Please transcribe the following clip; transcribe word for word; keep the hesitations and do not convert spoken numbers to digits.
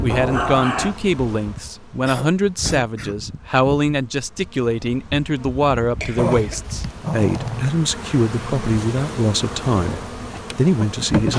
We hadn't gone two cable lengths when a hundred savages, howling and gesticulating, entered the water up to their waists. Aid, Adam secured the property without loss of time. Then he went to see his